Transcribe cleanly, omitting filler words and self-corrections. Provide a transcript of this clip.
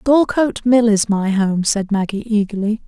"Gulcote Mill is my home," said Maggie eagerly.